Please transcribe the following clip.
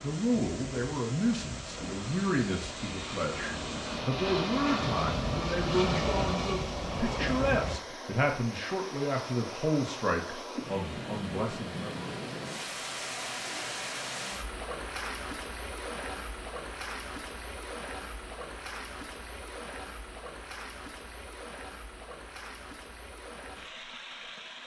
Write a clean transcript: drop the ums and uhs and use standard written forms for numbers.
The rule, they were a nuisance and a weariness to the flesh. But there were times when they were songs of picturesque. It happened shortly after the toll strike of Unblessed Memory.